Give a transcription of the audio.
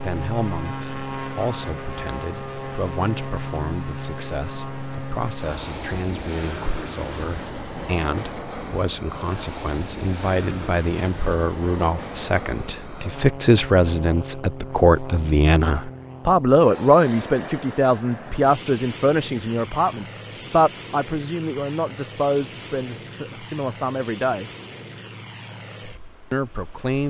Van Helmont also pretended to have once performed with success the process of transmuting quicksilver, and was in consequence invited by the Emperor Rudolf II to fix his residence at the court of Vienna. Parbleu, at Rome you spent 50,000 piastres in furnishings in your apartment, but I presume that you are not disposed to spend a similar sum every day. Proclaimed